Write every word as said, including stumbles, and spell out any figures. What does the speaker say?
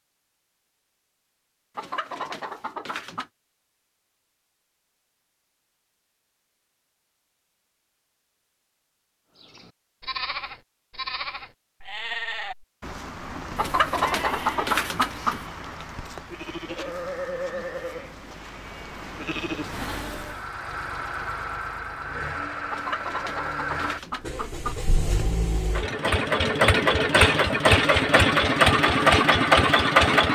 (no speech)